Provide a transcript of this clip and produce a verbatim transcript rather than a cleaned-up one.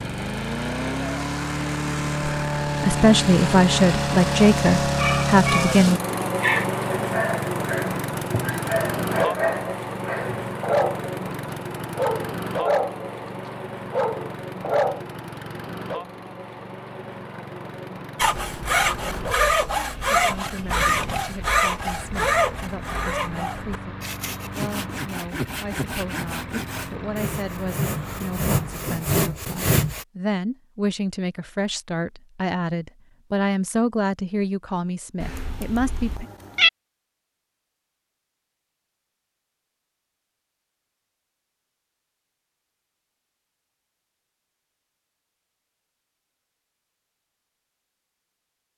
Especially if I should, like Jaker, have to begin with. I suppose not, but what I said was no consequence. Then, wishing to make a fresh start, I added, "But I am so glad to hear you call me Smith. It must be..."